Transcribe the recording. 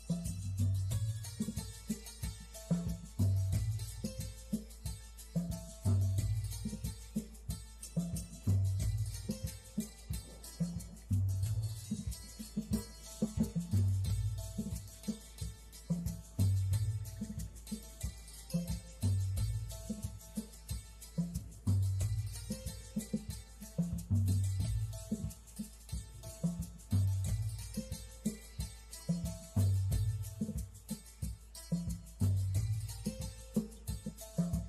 (no speech)